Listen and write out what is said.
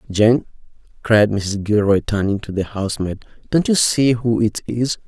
"Jane," cried Mrs. Gilroy, turning to the housemaid, "don't you see who it is?